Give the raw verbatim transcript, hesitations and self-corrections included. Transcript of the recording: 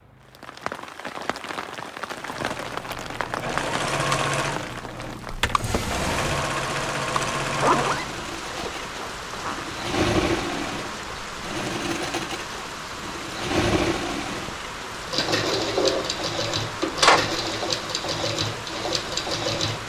(no speech)